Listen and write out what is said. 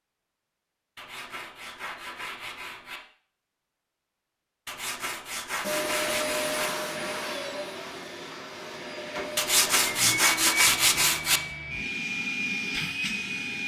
(no speech)